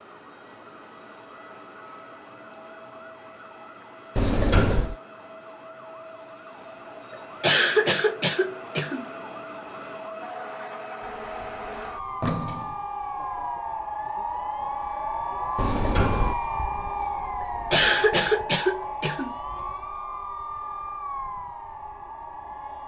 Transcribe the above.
(no speech)